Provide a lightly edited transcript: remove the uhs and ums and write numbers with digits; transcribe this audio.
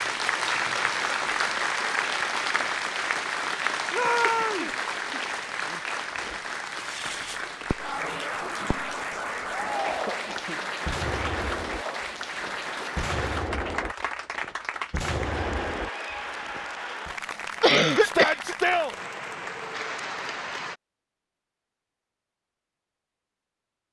Stand still!